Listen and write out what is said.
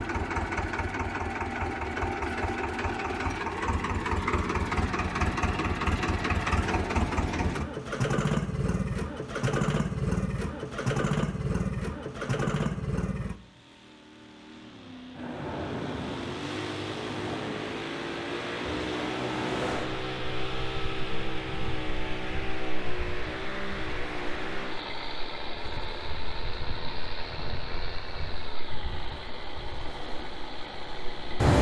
(no speech)